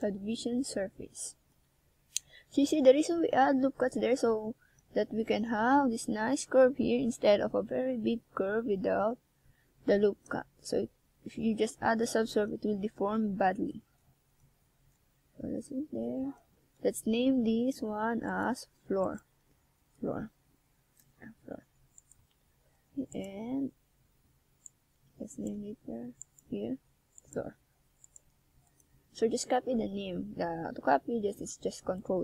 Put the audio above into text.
adhesion surface. So you see the reason we add loop cuts there, so that we can have this nice curve here instead of a very big curve without the loop cut. So if you just add the subsurface, it will deform badly. So that's it there. Let's name this one as floor. And let's name it here floor. So just copy the name. To copy this is just Control